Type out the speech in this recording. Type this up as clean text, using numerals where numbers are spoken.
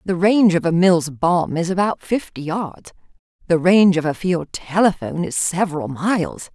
The range of a Mills bomb is about 50 yards. The range of a field telephone is several miles.